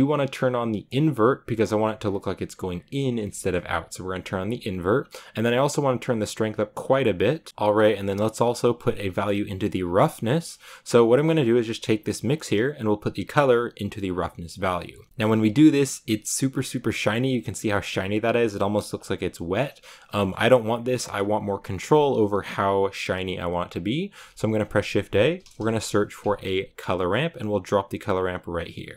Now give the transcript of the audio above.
We want to turn on the invert because I want it to look like it's going in instead of out. So we're going to turn on the invert. And then I also want to turn the strength up quite a bit. All right, and then let's also put a value into the roughness. So what I'm going to do is just take this mix here and we'll put the color into the roughness value. Now when we do this, it's super shiny. You can see how shiny that is. It almost looks like it's wet. I don't want this. I want more control over how shiny I want it to be. So I'm going to press Shift A. We're going to search for a color ramp and we'll drop the color ramp right here.